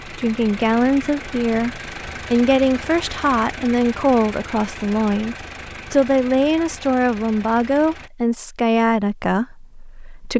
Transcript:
drinking gallons of beer, and getting first hot and then cold across the loin, till they lay in a store of lumbago and sciatica to